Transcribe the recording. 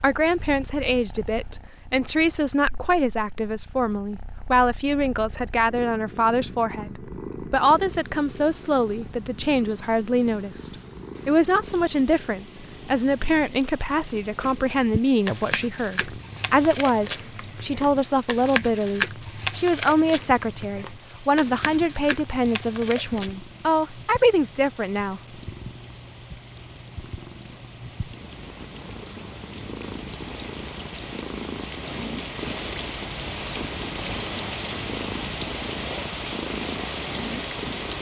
Our grandparents had aged a bit, and Therese was not quite as active as formerly, while a few wrinkles had gathered on her father's forehead. But all this had come so slowly that the change was hardly noticed. It was not so much indifference as an apparent incapacity to comprehend the meaning of what she heard. As it was, she told herself a little bitterly, she was only a secretary, one of the 100 paid dependents of a rich woman. Oh, everything's different now.